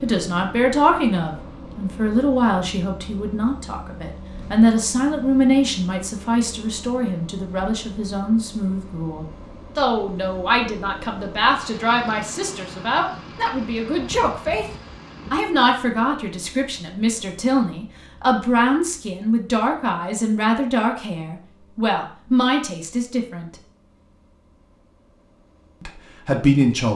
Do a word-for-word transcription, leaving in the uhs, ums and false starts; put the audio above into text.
It does not bear talking of. And for a little while she hoped he would not talk of it, and that a silent rumination might suffice to restore him to the relish of his own smooth gruel. Oh, no, I did not come to Bath to drive my sisters about. That would be a good joke, Faith. I have not forgot your description of Mister Tilney, a brown skin with dark eyes and rather dark hair. Well, my taste is different. Had been in charge